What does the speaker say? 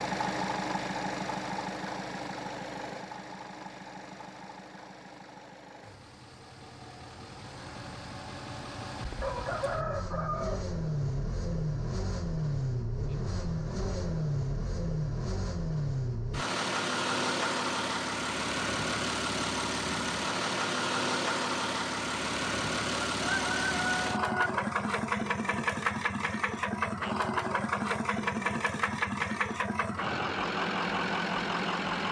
(no speech)